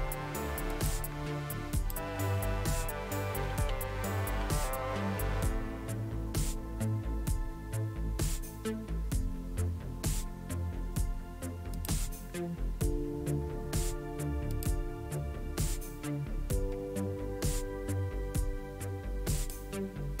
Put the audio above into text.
(no speech)